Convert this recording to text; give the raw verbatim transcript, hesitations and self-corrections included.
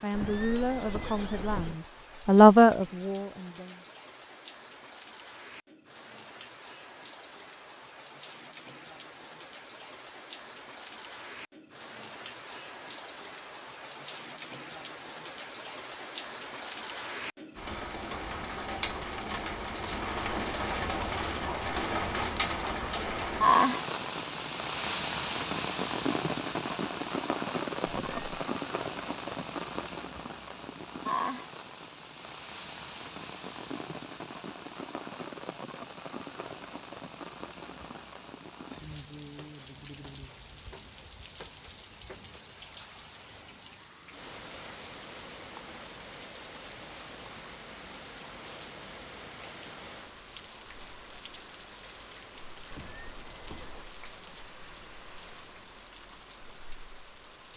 I am the ruler of a conquered land, a lover of war and danger.